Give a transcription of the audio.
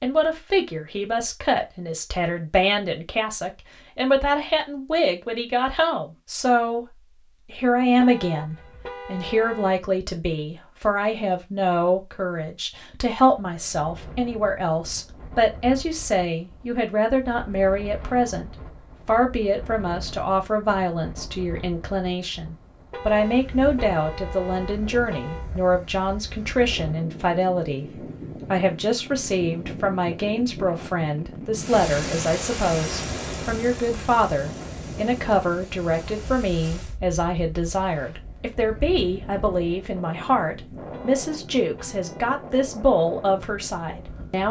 and what a figure he must cut in his tattered band and cassock, and without a hat and wig when he got home. So here I am again, and here likely to be, for I have no courage to help myself anywhere else. But, as you say, you had rather not marry at present. Far be it from us to offer violence to your inclination. But I make no doubt of the London journey, nor of John's contrition and fidelity. I have just received from my Gainsborough friend this letter, as I suppose, from your good father, in a cover directed for me, as I had desired. If there be, I believe, in my heart, Mrs. Jewkes has got this bull of her side. Now